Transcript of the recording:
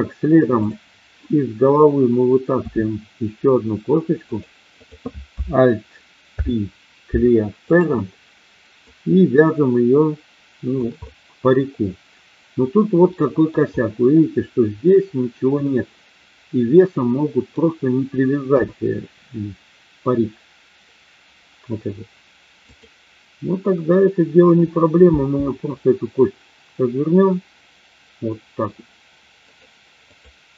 Следом из головы мы вытаскиваем еще одну косточку. Alt-P Clear Parent. И вяжем ее к парику. Но тут вот какой косяк. Вы видите, что здесь ничего нет. И весом могут просто не привязать парик. Вот это. Ну тогда это дело не проблема. Мы просто эту кость развернем. Вот так.